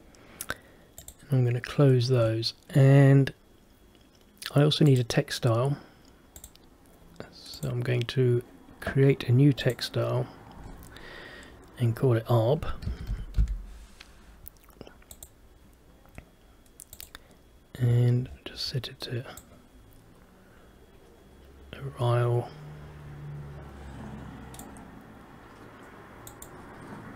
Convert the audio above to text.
I'm going to close those, and I also need a text style, so I'm going to create a new text style and call it ARB. And just set it to Arial.